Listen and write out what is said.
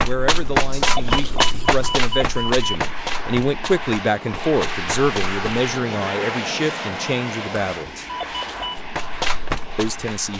Wherever the line seemed weaker, he thrust in a veteran regiment, and he went quickly back and forth, observing with a measuring eye every shift and change of the battles. Those Tennessee